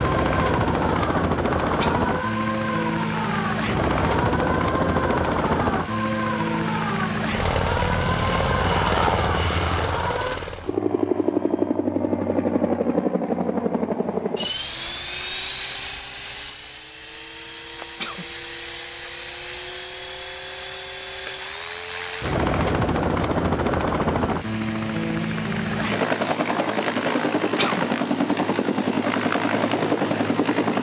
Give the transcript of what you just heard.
(no speech)